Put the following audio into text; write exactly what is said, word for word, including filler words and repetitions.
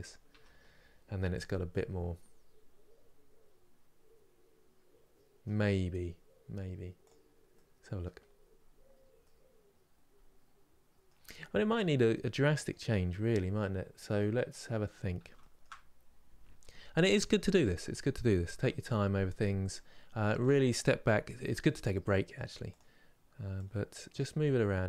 and then it's got a bit more. Maybe, maybe. Let's have a look. Well, it might need a, a drastic change, really, mightn't it? So let's have a think. And it is good to do this. It's good to do this. Take your time over things. Uh, really step back. It's good to take a break, actually. Uh, but just move it around.